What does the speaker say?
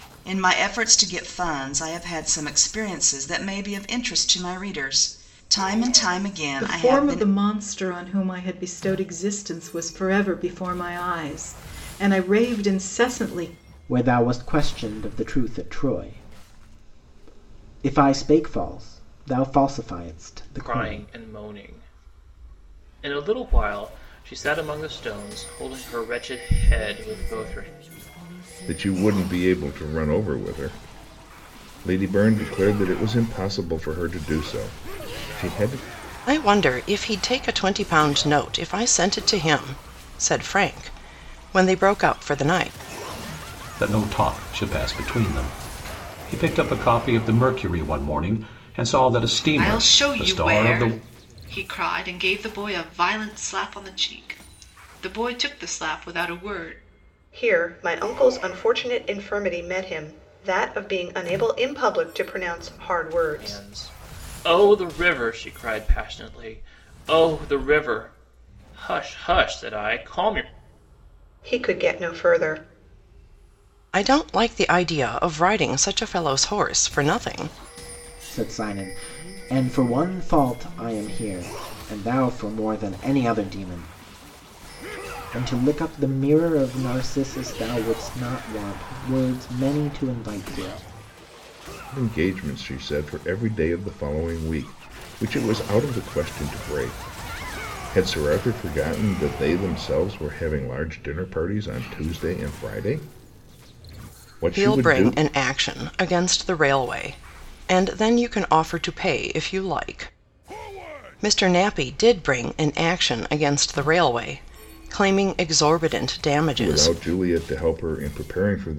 In my efforts to get funds I have had some experiences that may be of interest to my readers. Time and time again I have been... The form of the monster on whom I had bestowed existence was forever before my eyes, and I raved incessantly, where thou wast questioned of the truth at Troy. If I spake false, thou falsifiedst the crying and moaning. In a little while she sat among the stones, holding her wretched head with both her hands. That you wouldn't be able to run over with her. Lady Byrne declared that it was impossible for her to do so. She had to... I wonder if he'd take a 20-pound note if I sent it to him, said Frank, when they broke up for the night. That no talk should pass between them. He picked up a copy of the Mercury one morning and saw that a steamer, I'll show you where, he cried, and gave the boy a violent slap on the cheek. The boy took the slap without a word. Here my uncle's unfortunate infirmity met him, that of being unable in public to pronounce hard words. "Oh, the river!" she cried passionately. "Oh, the river!" "Hush, hush," said I. "Calm your..." He could get no further. "I don't like the idea of riding such a fellow's horse for nothing," said Sinon, "and for one fault I am here, and thou for more than any other demon. And to lick up the mirror of Narcissus thou wouldst not want words many to invite thee." Engagements, she said, for every day of the following week, which it was out of the question to break. Had Sir Arthur forgotten that they themselves were having large dinner parties on Tuesday and Friday? He'll bring an action against the railway, and then you can offer to pay if you like. Mr. Nappy did bring an action against the railway, claiming exorbitant damages. Without Juliet to help her in preparing for